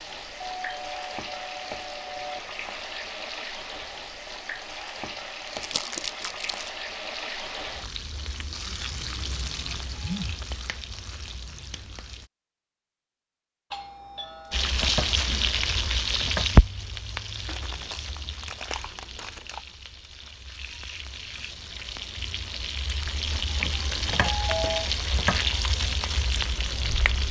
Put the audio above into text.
(no speech)